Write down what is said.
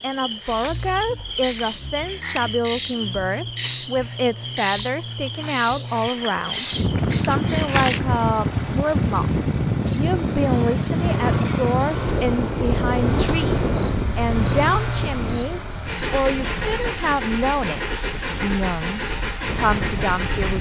And a borogoth is a thin, chubby-looking bird with its feathers sticking out all around, something like a wolf mouth. You've been listening at doors in behind trees and down chimneys, or you couldn't have known it. Swarms. Humpty Dumpty